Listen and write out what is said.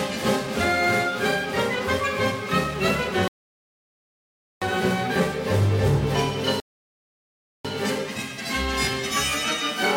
(no speech)